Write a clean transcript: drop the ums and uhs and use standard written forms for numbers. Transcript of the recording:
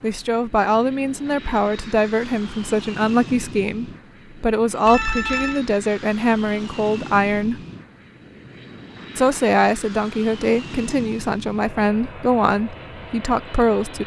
They strove by all the means in their power to divert him from such an unlucky scheme, but it was all preaching in the desert and hammering cold iron. So say I, said Don Quixote. Continue, Sancho, my friend. Go on. You talk pearls to